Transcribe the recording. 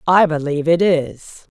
I believe it is.